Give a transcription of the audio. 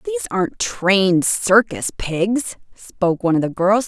"These aren't trained circus pigs," spoke one of the girls.